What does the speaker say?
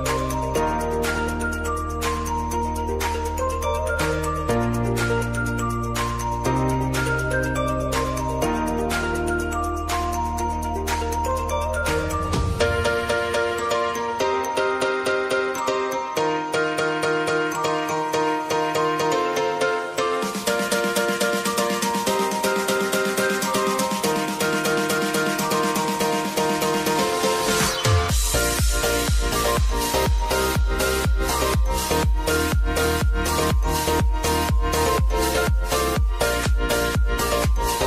(no speech)